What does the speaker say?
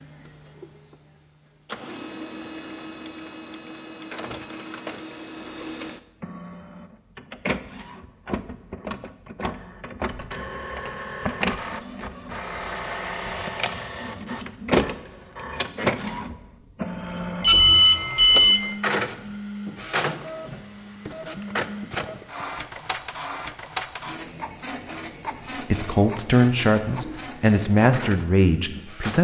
Its cold, stern sharpness and its mastered rage present